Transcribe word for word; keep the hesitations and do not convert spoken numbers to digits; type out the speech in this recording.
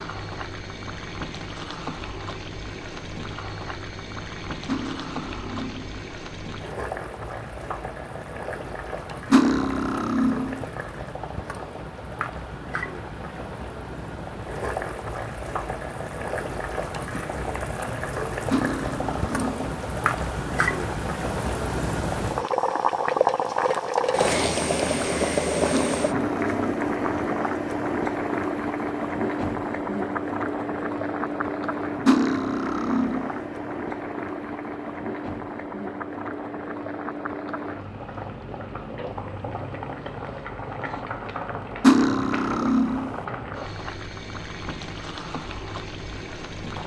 (no speech)